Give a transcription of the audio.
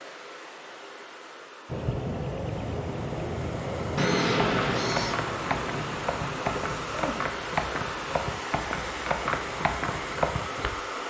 (no speech)